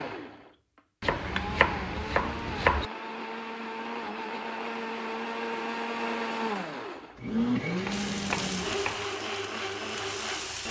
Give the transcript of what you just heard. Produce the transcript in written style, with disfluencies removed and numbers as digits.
(no speech)